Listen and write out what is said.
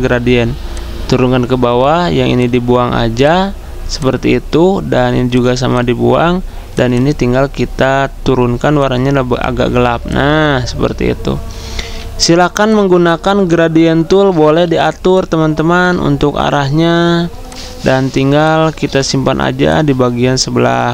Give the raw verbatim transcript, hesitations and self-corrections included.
gradien, turunkan ke bawah, yang ini dibuang aja seperti itu, dan ini juga sama dibuang, dan ini tinggal kita turunkan warnanya agak gelap. Nah seperti itu. Silakan menggunakan gradient tool, boleh diatur teman-teman untuk arahnya, dan tinggal kita simpan aja di bagian sebelah